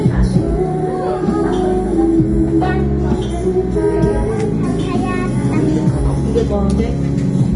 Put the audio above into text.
(no speech)